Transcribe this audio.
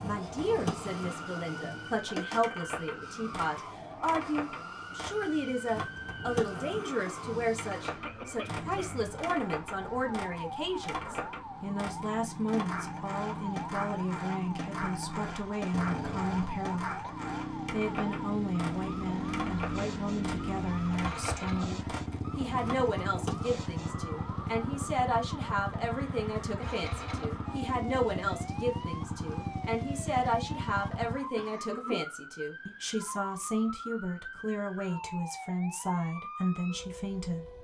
My dear, said Miss Belinda, clutching helplessly at the teapot, surely it is a little dangerous to wear such priceless ornaments on ordinary occasions. In those last moments, all inequality of rank had been swept away in their common peril. They had been only a white man and a white woman together in their extremity. He had no one else to give things to, and he said I should have everything I took a fancy to. He had no one else to give things to, and he said I should have everything I took a fancy to. She saw St. Hubert clear a way to his friend's side, and then she fainted.